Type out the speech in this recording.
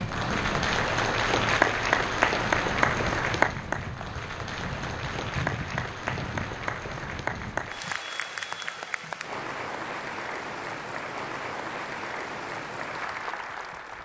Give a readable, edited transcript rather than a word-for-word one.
(no speech)